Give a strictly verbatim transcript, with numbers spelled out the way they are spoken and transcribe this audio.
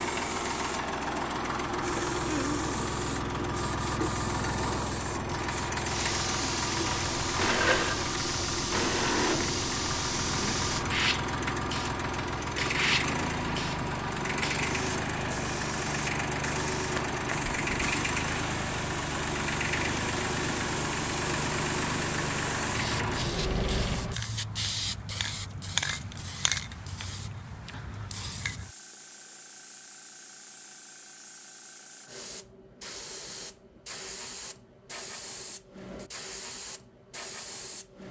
(no speech)